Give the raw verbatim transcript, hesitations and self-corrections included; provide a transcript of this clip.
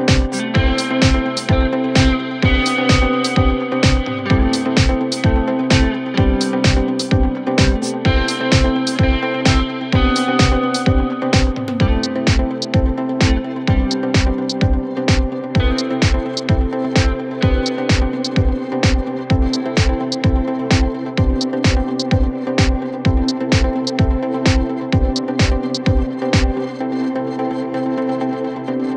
(no speech)